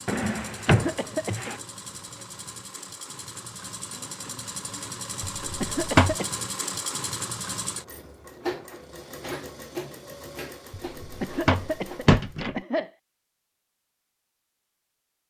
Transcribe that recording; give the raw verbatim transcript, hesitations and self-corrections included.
(no speech)